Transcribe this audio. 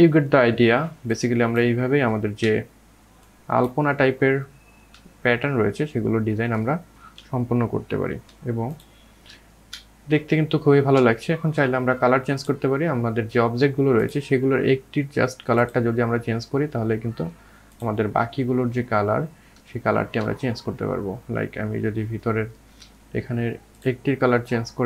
You get the idea. Basically আমরা এইভাবেই আমাদের যে আলপনা টাইপের প্যাটার্ন রয়েছে সেগুলো ডিজাইন আমরা সম্পূর্ণ করতে পারি এবং দেখতে কিন্তু খুবই ভালো লাগছে। এখন চাইলে আমরা কালার চেঞ্জ করতে পারি। আমাদের যে অবজেক্টগুলো রয়েছে সেগুলোর একটির জাস্ট কালারটা যদি আমরা চেঞ্জ করি তাহলে কিন্তু আমাদের বাকিগুলোর যে কালার সেই কালারটি আমরা চেঞ্জ করতে পারবো। লাইক আমি যদি ভিতরের এখানে একটির কালার চেঞ্জ করি